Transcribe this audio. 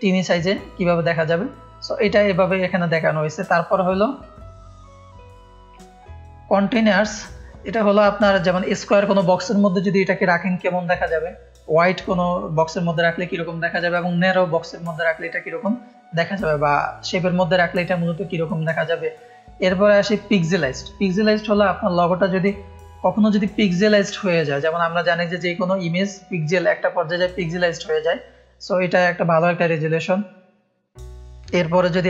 টিনি সাইজে কিভাবে দেখা যাবে। সো এটা এভাবে এখানে দেখানো হয়েছে। তারপর হলো কন্টেনার্স, এটা হলো আপনার যেমন স্কোয়ার কোনো বক্সের মধ্যে যদি এটাকে রাখেন কেমন দেখা যাবে, হোয়াইট কোনো বক্সের মধ্যে রাখলে কীরকম দেখা যাবে, এবং ন্যারো বক্সের মধ্যে রাখলে এটা কীরকম দেখা যাবে, বা শেপের মধ্যে রাখলে এটা মূলত কীরকম দেখা যাবে। এরপরে আসি পিক্সেলাইজড। পিক্সেলাইজড হলো আপনার লগোটা যদি কখনো যদি পিক্সেলাইজড হয়ে যায়, যেমন আমরা জানি যে কোনো ইমেজ পিক্সেল একটা পর্যায়ে পিক্সেলাইজড হয়ে যায়, সো এটা একটা ভালো একটা রেজুলেশন। এরপরে যদি